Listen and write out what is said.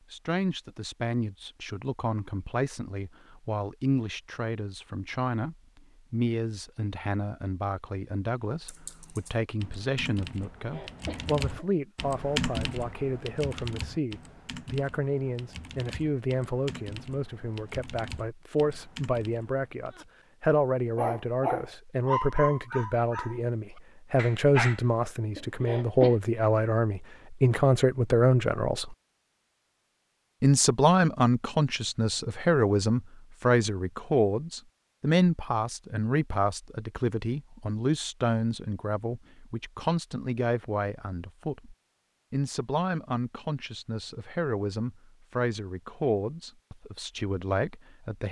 Strange that the Spaniards should look on complacently while English traders from China, Mears and Hanna and Barclay and Douglas, were taking possession of Nootka, while the fleet off Olpi blockaded the hill from the sea. The Acarnanians and a few of the Amphilochians, most of whom were kept back by force by the Ambraciots, had already arrived at Argos, and were preparing to give battle to the enemy, having chosen Demosthenes to command the whole of the allied army, in concert with their own generals. In sublime unconsciousness of heroism, Fraser records, the men passed and repassed a declivity on loose stones and gravel which constantly gave way underfoot. In sublime unconsciousness of heroism, Fraser records, of Stewart Lake, at the